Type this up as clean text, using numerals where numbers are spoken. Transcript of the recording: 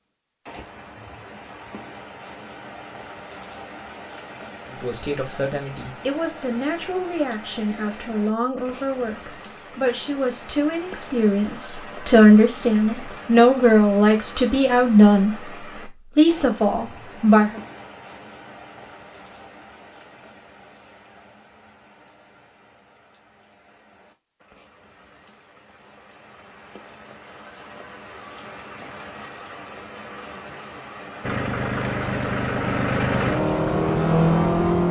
To a state of certainty. It was the natural reaction after long overwork, but she was too inexperienced to understand it. No girl likes to be outdone, least of all by her.